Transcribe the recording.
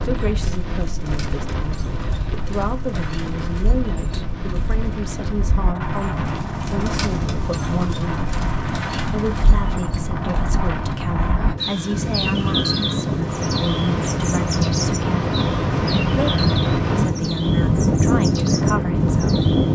So gracious a person was this damsel, that throughout the revel there was no knight who refrained from setting his heart upon her, or listening for but one word. "I will gladly accept your escort to Calais, as you say I might," answered William, directing Sir Kay. "Make me," said the young man, trying to recover himself.